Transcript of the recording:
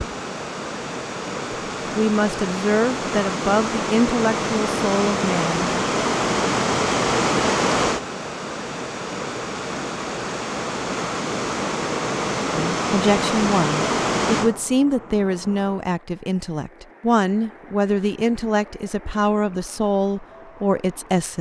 We must observe that above the intellectual soul of man, Objection 1. It would seem that there is no active intellect. 1. Whether the intellect is a power of the soul or its essence.